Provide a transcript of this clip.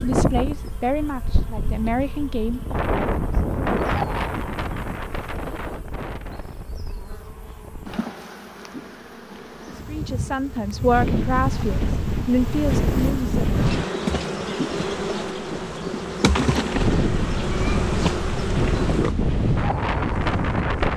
This plays very much like the American game of Rivals. These creatures sometimes work in grass fields and in fields of newly settled.